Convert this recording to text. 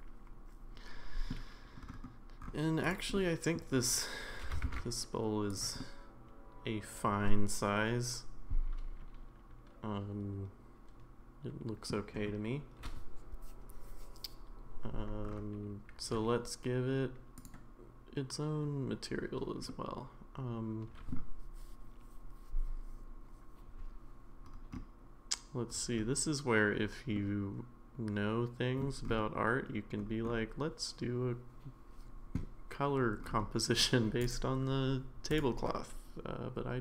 And actually I think this bowl is a fine size. It looks okay to me. So let's give it its own material as well. Let's see, this is where if you know things about art, you can be like, let's do a color composition based on the tablecloth, but I